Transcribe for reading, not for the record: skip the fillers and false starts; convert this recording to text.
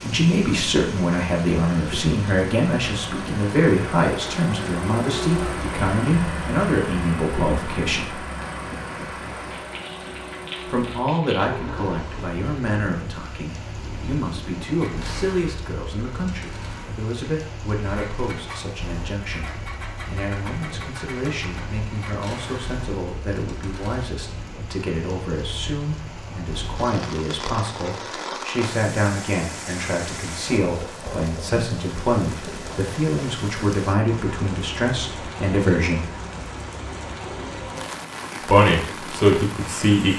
But you may be certain when I have the honor of seeing her again, I shall speak in the very highest terms of your modesty, economy, and other amiable qualification. From all that I can collect by your manner of talking, you must be two of the silliest girls in the country. Elizabeth would not oppose such an injunction, and at a moment's consideration, making her also sensible that it would be wisest to get it over as soon and as quietly as possible, she sat down again and tried to conceal, by incessant employment, the feelings which were divided between distress and aversion. Funny, so you could see